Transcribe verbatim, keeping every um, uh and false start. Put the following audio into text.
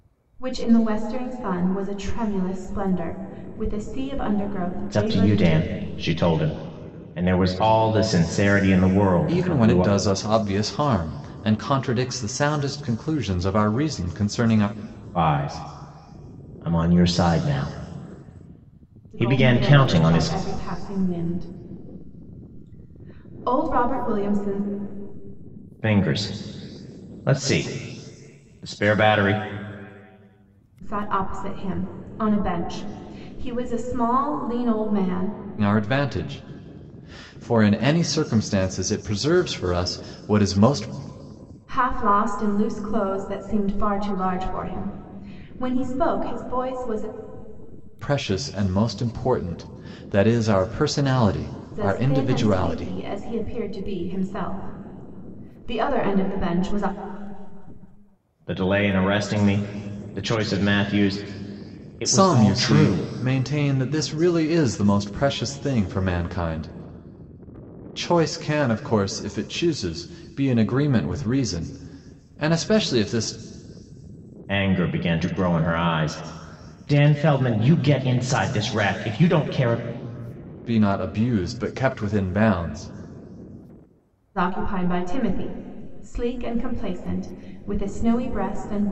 which in the westering sun was a tremulous splendor, with a sea of undergrowth. It's up to you, Dan, she told him. And there was all the sincerity in the world. Even when it does us obvious harm, and contradicts the soundest conclusions of our reason concerning our lives. I'm on your side now. He began counting on his every passing wind. Old Robert Williamson's fingers. Let's see. The spare battery sat opposite him, on a bench. He was a small, lean old man. Our advantage. For in any circumstances it preserves for us what is most half lost in loose clothes that seemed far too large for him. When he spoke, his voice was precious and most important. That is, our personality, our individuality. As he appeared to be himself. The other end of the bench was up. The delay in arresting me, the choice of Matthews, it was Some, you true. See, maintain that this really is the most precious thing for mankind. Choice can, of course, if it chooses, be in agreement with reason, and especially if this... Anger began to grow in her eyes. Dan Feldman, you get inside this raft if you don't care... Be not abused, but kept within bounds. Occupied by Timothy, sleek and complacent, with a snowy breast and